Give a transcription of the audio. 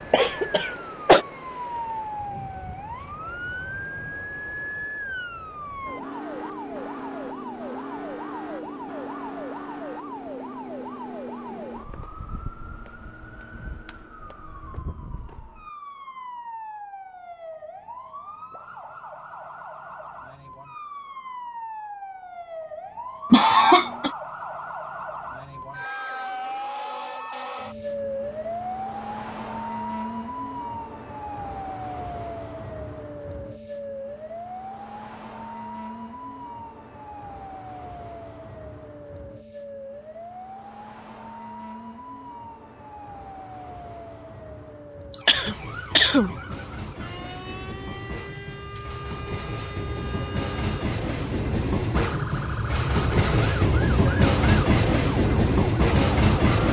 (no speech)